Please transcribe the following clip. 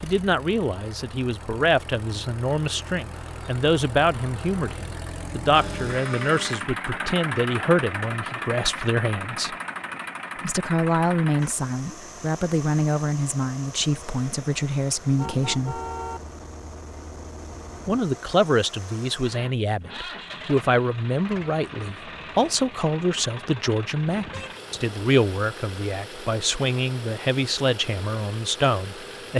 He did not realize that he was bereft of his enormous strength, and those about him humored him. The doctor and the nurses would pretend that he hurt him when he grasped their hands. Mr. Carlyle remained silent, rapidly running over in his mind the chief points of Richard Hare's communication. One of the cleverest of these was Annie Abbott, who, if I remember rightly, also called herself the Georgia Magnet. Did the real work of the act by swinging the heavy sledgehammer on the stone. A